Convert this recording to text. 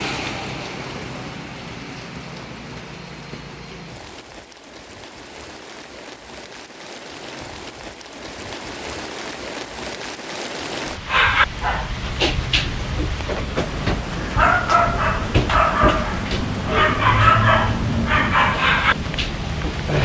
(no speech)